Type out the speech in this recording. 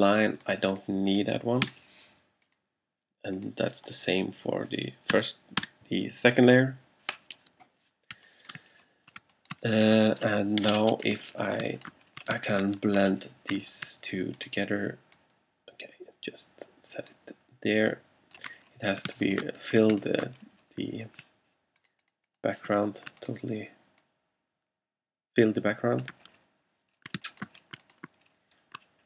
line, I don't need that one. And that's the same for the second layer. And now if I can blend these two together. Okay, just set it there. It has to be fill the background, totally fill the background.